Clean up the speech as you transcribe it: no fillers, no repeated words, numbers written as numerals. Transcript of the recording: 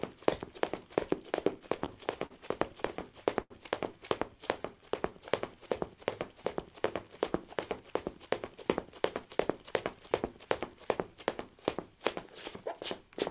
(no speech)